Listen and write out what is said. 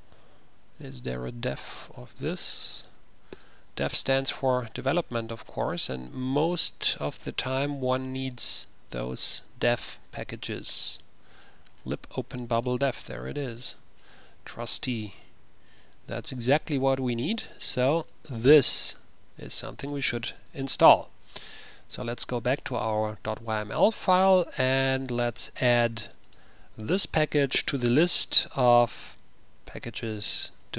Is there a dev of this? Dev stands for development, of course, and most of the time one needs those dev packages. libopenbubble-dev, there it is. Trustee. That's exactly what we need, so this is something we should install. So let's go back to our .yml file and let's add this package to the list of packages